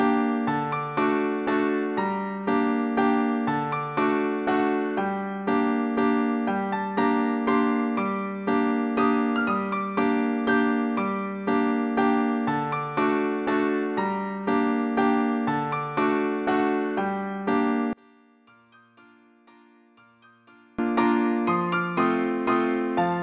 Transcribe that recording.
(no speech)